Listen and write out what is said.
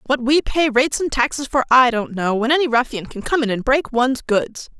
What we pay rates and taxes for I don't know, when any ruffian can come in and break one's goods.